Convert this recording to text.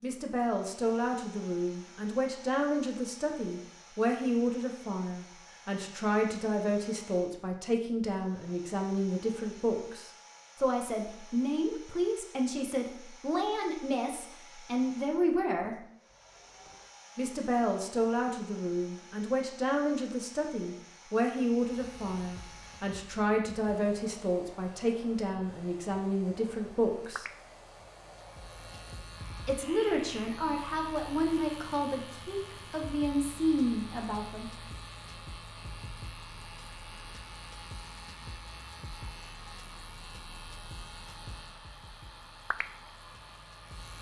Mr. Bell stole out of the room and went down into the study, where he ordered a fire and tried to divert his thoughts by taking down and examining the different books. So I said, "Name, please?" And she said, "Land, miss." And there we were. Mr. Bell stole out of the room and went down into the study, where he ordered a fire and tried to divert his thoughts by taking down and examining the different books. Its literature and art have what one might call the cake of the unseen about them.